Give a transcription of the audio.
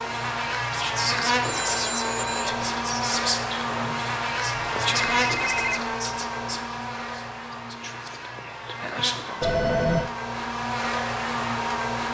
En alsjeblieft.